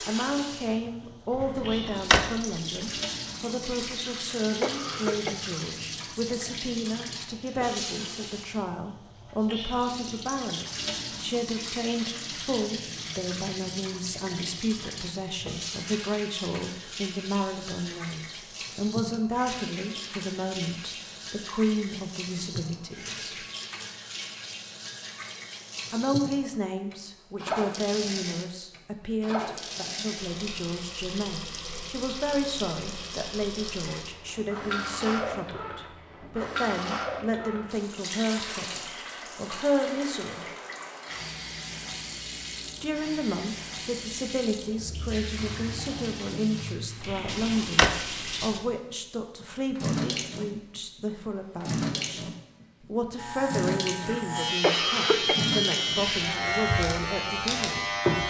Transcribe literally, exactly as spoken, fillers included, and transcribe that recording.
A man came all the way down from London for the purpose of serving Lady George with a subpoena to give evidence at the trial on the part of the Baronet she had obtained full, though by no means undisputed, possession of the great hall in the Marylebone Road, and was undoubtedly, for the moment, the Queen of the Usabilities. Among these names, which were very numerous, appeared that of Lady George Germain. She was very sorry that Lady George should have been so troubled, but then let them think of her fate, of her misery. During the month the Disabilities created a considerable interest throughout London, of which Doctor Fleabody reaped the full advantage. What a feather it would be in the Dean's cap if the next Poppington were born at the Deanery!